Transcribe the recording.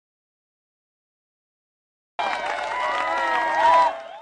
(no speech)